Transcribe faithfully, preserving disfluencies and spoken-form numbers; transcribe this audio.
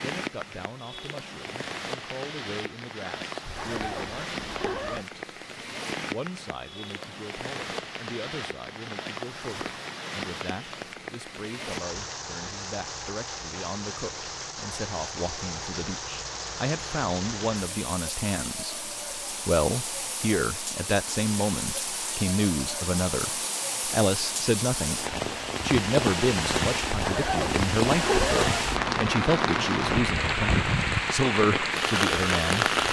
Then it got down off the mushroom and crawled away in the grass, where the marshmallows went. One side will make you grow taller, and the other side will make you grow shorter. And with that, this brave fellow turned his back directly on the cook and set off walking to the beach. I had found one of the honest hands. Well, here, at that same moment, came news of another. Alice said nothing. She had never been so much contradicted in her life before, and she felt that she was losing her temper. Silver, said the other man,